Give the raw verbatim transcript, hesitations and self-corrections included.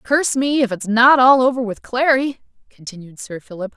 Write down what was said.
Curse me if it's not all over with Clary," continued Sir Philip,